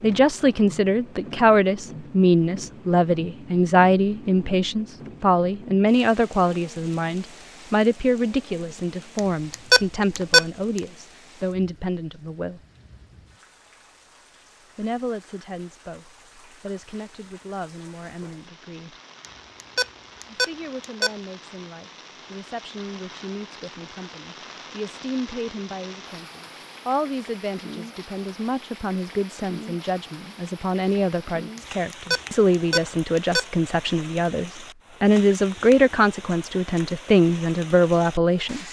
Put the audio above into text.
They justly considered that cowardice, meanness, levity, anxiety, impatience, folly, and many other qualities of the mind might appear ridiculous and deformed, contemptible and odious, though independent of the will. Benevolence attends both, but is connected with love in a more eminent degree. The figure which a man makes in life, the reception which he meets with in company, the esteem paid him by his acquaintance, all these advantages depend as much upon his good sense and judgment as upon any other part of his character, easily lead us into a just conception of the others, and it is of greater consequence to attend to things than to verbal appellations.